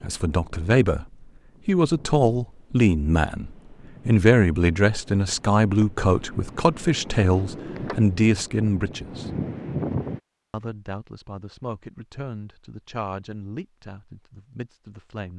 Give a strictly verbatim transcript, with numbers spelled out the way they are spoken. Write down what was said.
As for Doctor Weber, he was a tall, lean man, invariably dressed in a sky-blue coat with codfish tails and deerskin breeches. Bothered doubtless by the smoke, it returned to the charge and leaped out into the midst of the flames.